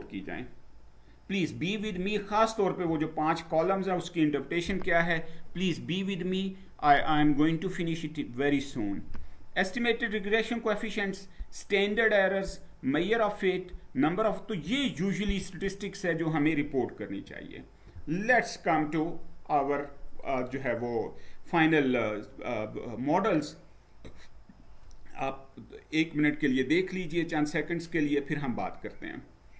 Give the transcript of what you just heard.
की जाएं। Please be with me, ख़ास तौर पे वो जो 5 कॉलम्स हैं उसकी इंटरप्रिटेशन क्या है, please be with me, I am going to finish it very soon. Estimated regression coefficients, standard errors, measure of it, number of, तो ये यूजुअली स्टेटिस्टिक्स है जो हमें रिपोर्ट करनी चाहिए। लेट्स कम टू आवर जो है वो फाइनल मॉडल्स। आप 1 मिनट के लिए देख लीजिए, चंद सेकंड्स के लिए, फिर हम बात करते हैं।